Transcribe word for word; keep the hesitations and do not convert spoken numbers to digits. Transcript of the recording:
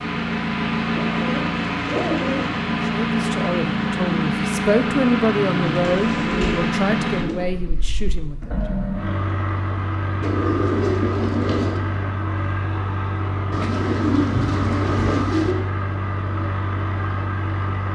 Told me if he spoke to anybody on the road or tried to get away, he would shoot him with it.